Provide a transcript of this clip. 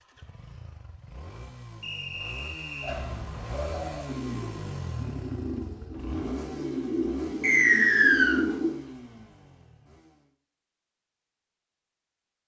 (no speech)